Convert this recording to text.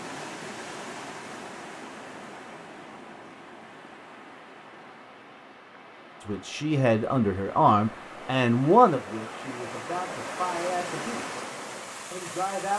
which she had under her arm, and one of which she was about to fire at the beast and drive out.